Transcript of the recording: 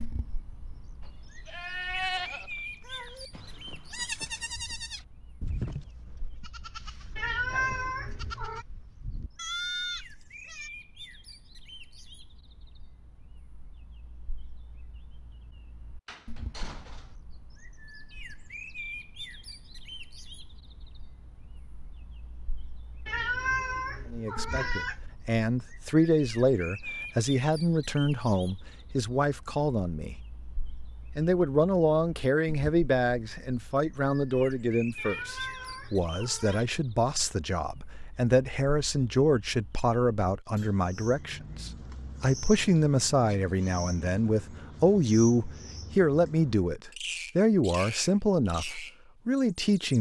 Expected. And 3 days later, as he hadn't returned home, his wife called on me. And they would run along carrying heavy bags and fight round the door to get in first. Was that I should boss the job, and that Harris and George should potter about under my directions. I pushing them aside every now and then with, "Oh you, here let me do it. There you are, simple enough," really teaching